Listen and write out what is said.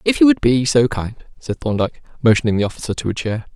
"If you would be so kind," said Thorndyke, motioning the officer to a chair.